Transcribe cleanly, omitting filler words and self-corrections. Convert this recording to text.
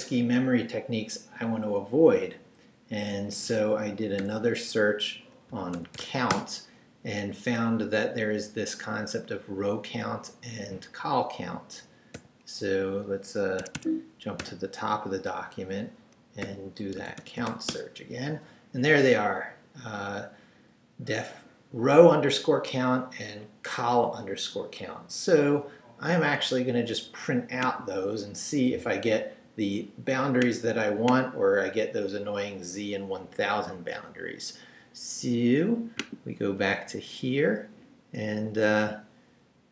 risky memory techniques I want to avoid. And so I did another search on counts and found that there is this concept of row count and col count. So let's jump to the top of the document and do that count search again. And there they are, def row underscore count and col underscore count. So I'm actually going to just print out those and see if I get the boundaries that I want, or I get those annoying Z and 1000 boundaries. So we go back to here, and